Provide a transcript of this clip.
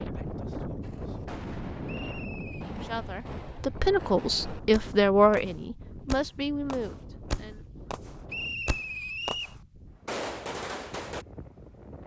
Shelter. The pinnacles, if there were any, must be removed.